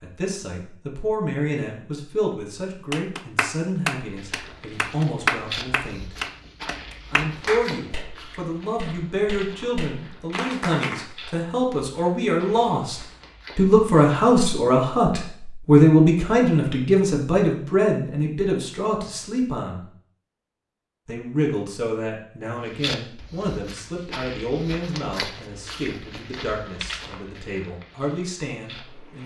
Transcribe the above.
At this sight, the poor Marionette was filled with such great and sudden happiness that he almost dropped in a faint. "I implore you, for the love you bear your children, the little Tunnies, to help us or we are lost. To look for a house or a hut, where they will be kind enough to give us a bite of bread and a bit of straw to sleep on." They wriggled so that, now and again, one of them slipped out of the old man's mouth and escaped into the darkness under the table. "Hardly stand,